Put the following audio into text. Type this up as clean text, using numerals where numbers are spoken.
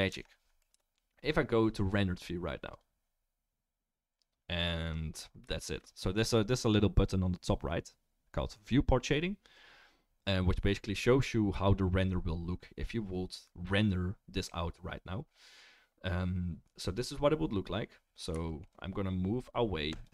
magic. If I go to rendered view right now, and that's it. So there's a little button on the top right called viewport shading, and which basically shows you how the render will look if you would render this out right now. So this is what it would look like. So I'm gonna move away